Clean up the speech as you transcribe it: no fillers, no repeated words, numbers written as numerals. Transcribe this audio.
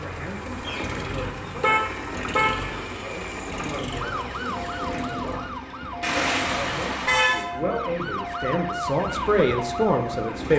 Well able to stand the salt spray and storms of its